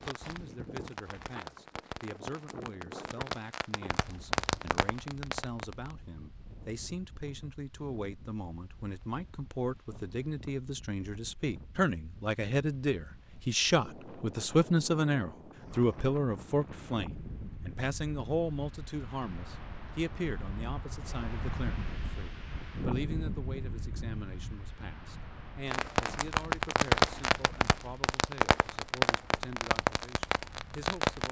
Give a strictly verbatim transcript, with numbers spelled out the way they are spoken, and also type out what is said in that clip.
So soon as their visitor had passed, the observant warriors fell back from the entrance, and ranging themselves about him, they seemed patiently to await the moment when it might comport with the dignity of the stranger to speak. Turning like a headed deer, he shot, with the swiftness of an arrow, through a pillar of forked flame, and passing the whole multitude harmless, he appeared on the opposite side of the clearing and free. Believing that the weight of his examination was past, and as he had already prepared a simple and probable tale to support his pretended occupation, his hopes of